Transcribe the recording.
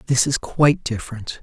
This is quite different.